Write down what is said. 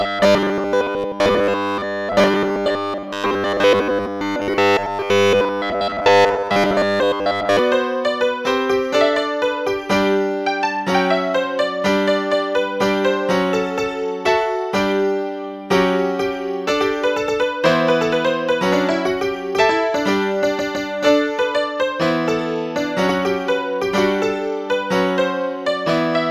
(no speech)